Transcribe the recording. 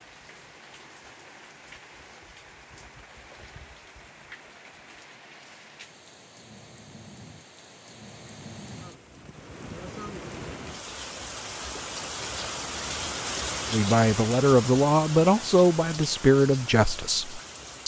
By the letter of the law, but also by the spirit of justice.